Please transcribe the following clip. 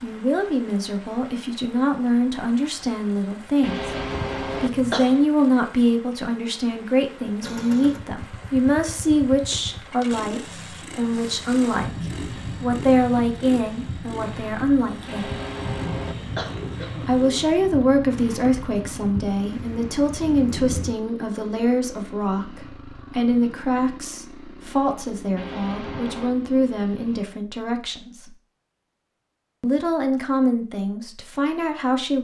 You will be miserable if you do not learn to understand little things, because then you will not be able to understand great things when you meet them. You must see which are like and which unlike, what they are like in and what they are unlike in. I will show you the work of these earthquakes someday, in the tilting and twisting of the layers of rock, and in the cracks, faults as they are called, which run through them in different directions. Little and common things, to find out how she